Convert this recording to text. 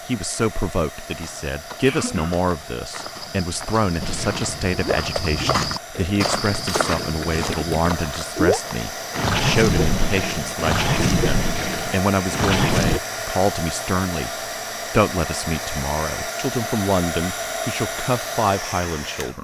He was so provoked that he said, "Give us no more of this," and was thrown into such a state of agitation that he expressed himself in a way that alarmed and distressed me. He showed an impatience that I should leave him, and when I was going away, called to me sternly, "Don't let us meet tomorrow." Children from London who shall cuff 5 Highland children.